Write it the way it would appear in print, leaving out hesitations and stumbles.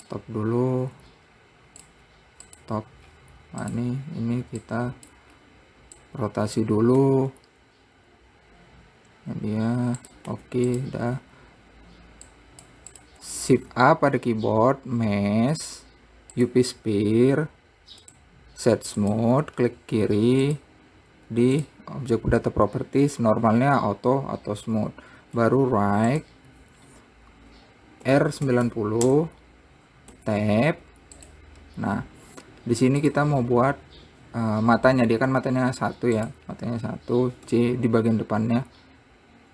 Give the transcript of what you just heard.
Stop dulu, stop. Nah ini kita rotasi dulu. Nah, dia oke, udah. Shift A pada keyboard, mesh, UV sphere, set smooth, klik kiri di objek data properties, normalnya auto smooth, baru right, R90, tab. Nah di sini kita mau buat matanya, dia kan matanya 1 ya, matanya 1, C di bagian depannya.